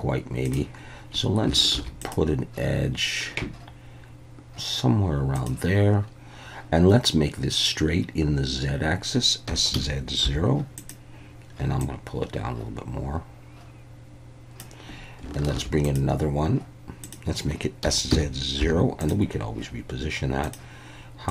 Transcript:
white maybe. So let's put an edge somewhere around there. And let's make this straight in the z-axis, SZ0. And I'm going to pull it down a little bit more. And let's bring in another one. Let's make it SZ0, and then we can always reposition that.